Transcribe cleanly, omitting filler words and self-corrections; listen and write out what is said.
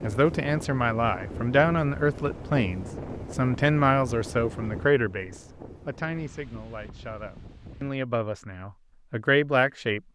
as though to answer my lie, from down on the earthlit plains, some 10 miles or so from the crater base, a tiny signal light shot up. Only above us now, a gray-black shape